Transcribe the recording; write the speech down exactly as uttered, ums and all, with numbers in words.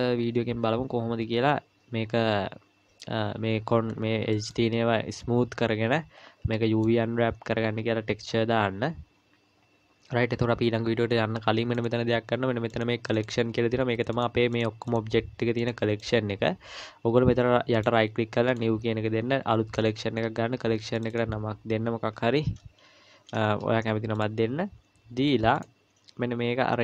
Video එකෙන් බලමු කොහොමද කියලා මේක මේ කොන් මේ එජ් තියෙනවා ස්මූත් කරගෙන මේක U V unwrap කරගන්න කියලා ටෙක්ස්චර් දාන්න. රයිට්. එතකොට අපි ඊළඟ වීඩියෝට යන්න කලින් මෙන්න මෙතන දෙයක් කරනවා. මෙන්න මෙතන මේ collection කියලා තියෙනවා. මේක තමයි අපේ මේ ඔක්කොම object ටික තියෙන collection එක. ඔයගොල්ලෝ මෙතන යට right click කරලා new කියන එක දෙන්න. අලුත් collection එකක් ගන්න. collection එකට නමක් දෙන්න මොකක් හරි. ඔයා කැමති නමක් දෙන්න. දීලා මෙන්න මේක අර